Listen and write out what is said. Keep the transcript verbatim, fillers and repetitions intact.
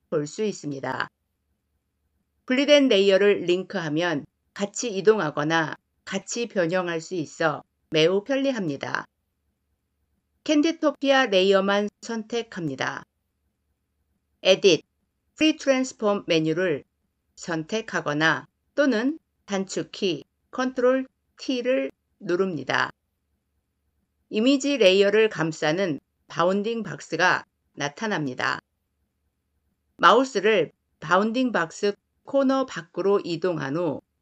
볼 수 있습니다. 분리된 레이어를 링크하면 같이 이동하거나 같이 변형할 수 있어 매우 편리합니다. 캔디토피아 레이어만 선택합니다. 에딧, 프리 트랜스폼 메뉴를 선택하거나 또는 단축키 컨트롤 T를 누릅니다. 이미지 레이어를 감싸는 바운딩 박스가 나타납니다. 마우스를 바운딩 박스 코너 밖으로 이동한 후